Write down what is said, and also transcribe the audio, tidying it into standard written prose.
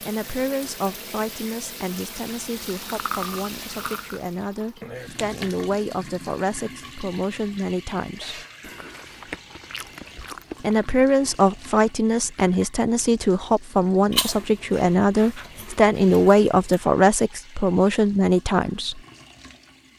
An appearance of flightiness and his tendency to hop from one subject to another stand in the way of the thoracic's promotion many times. An appearance of flightiness and his tendency to hop from one subject to another stand in the way of the thoracic's promotion many times.